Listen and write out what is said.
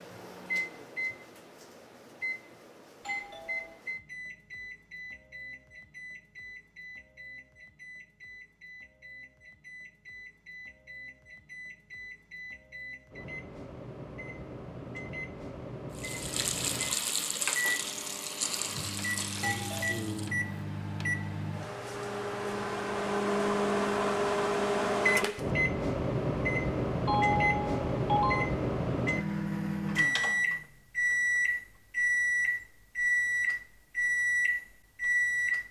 (no speech)